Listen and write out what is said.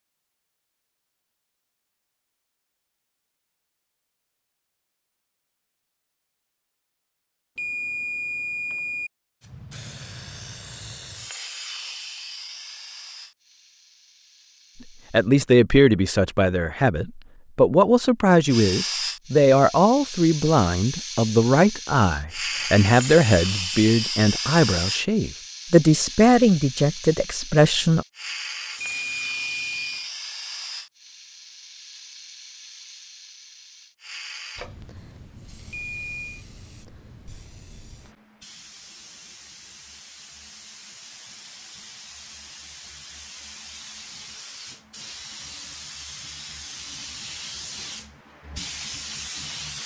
At least they appear to be such by their habit. But what will surprise you is, they are all three blind of the right eye, and have their heads, beard, and eyebrows shaved. The despairing, dejected expression